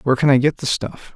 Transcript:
Where can I get the stuff?